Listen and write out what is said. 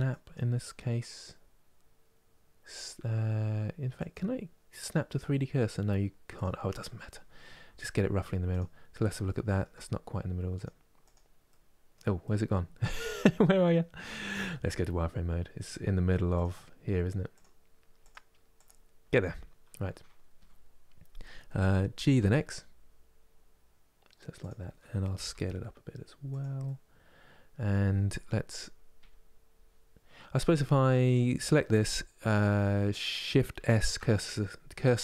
snap in this case. In fact, can I snap to 3D cursor? No, you can't. Oh, it doesn't matter. Just get it roughly in the middle. So let's have a look at that. That's not quite in the middle, is it? Oh, where's it gone? Where are you? Let's go to wireframe mode. It's in the middle of here, isn't it? Get there. Right. G then X. So it's like that. And I'll scale it up a bit as well. And let's... I suppose if I select this, Shift S cursor